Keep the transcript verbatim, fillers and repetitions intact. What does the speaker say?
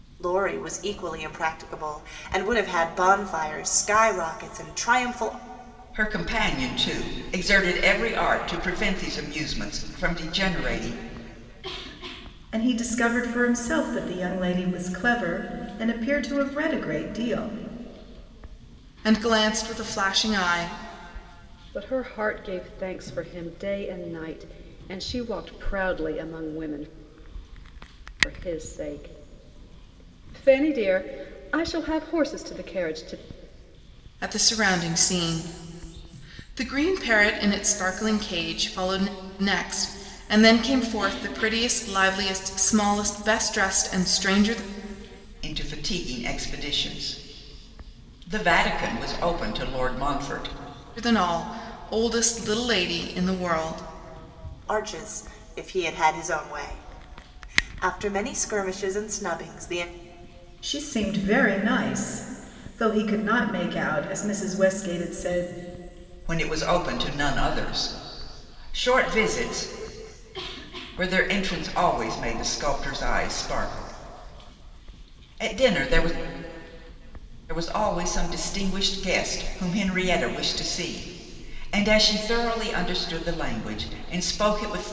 Laurie was equally impracticable, and would have had bonfires, skyrockets, and triumphal... Her companion, too, exerted every art to prevent these amusements from degenerating. And he discovered for himself that the young lady was clever and appeared to have read a great deal. And glanced with a flashing eye. But her heart gave thanks for him day and night, and she walked proudly among women for his sake. Fanny, dear, I shall have horses to the carriage to... At the surrounding scene. The green parrot in its sparkling cage followed next, and then came forth the prettiest, liveliest, smallest, best-dressed, and stranger into fatiguing expeditions. The Vatican was open to Lord Montfort. Than all, oldest little lady in the world. Arches, if he had had his own way. After many skirmishes and snubbings, the... She seemed very nice, though he could not make out, as Missus Westgate had said, when it was open to none others. Short visits, where their entrance always made the sculptor's eyes sparkle. At dinner there was there was always some distinguished guest whom Henrietta wished to see, and as she thoroughly understood the language and spoke it with